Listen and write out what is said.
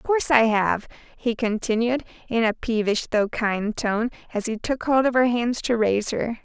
"Of course I have," he continued, in a peevish though kind tone, as he took hold of her hands to raise her.